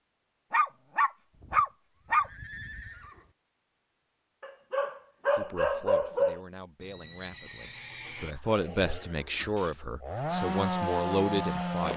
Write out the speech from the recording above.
Keep her afloat, for they were now bailing rapidly. But I thought it best to make sure of her, so once more loaded and fired.